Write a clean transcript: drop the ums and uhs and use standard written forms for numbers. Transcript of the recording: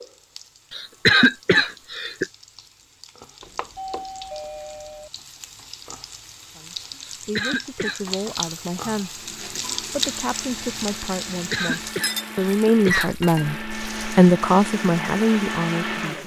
They wished to take the role out of my hands, but the captain took my part once more. The remaining part mattered, and the cause of my having the honor to be